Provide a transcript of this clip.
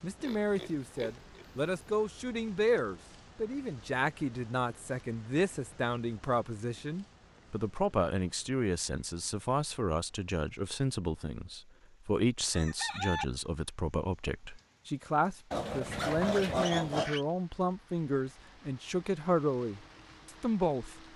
Mr. Merrithew said, "Let us go shooting bears." But even Jackie did not second this astounding proposition. But the proper and exterior senses suffice for us to judge of sensible things, for each sense judges of its proper object. She clasped the slender hand with her own plump fingers and shook it heartily. "Kiss them both.